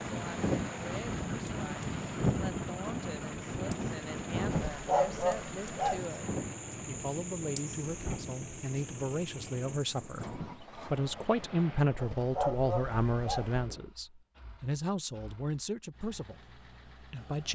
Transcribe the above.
Joana read verse 1. Let Thornton and Smithson and Amber, listen to it. He followed the lady to her castle, and ate voraciously of her supper, but was quite impenetrable to all her amorous advances. And his household were in search of Perceval, and by